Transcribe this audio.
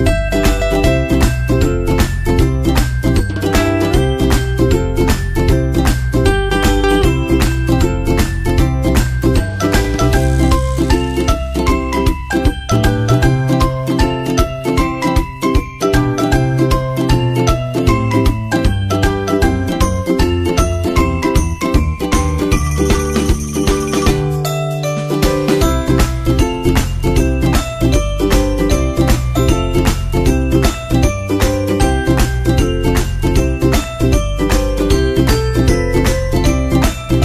(no speech)